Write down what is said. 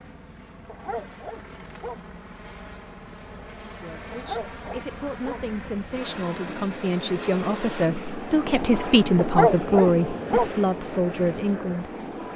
If it brought nothing sensational to the conscientious young officer, still kept his feet in the path of glory, best loved soldier of England.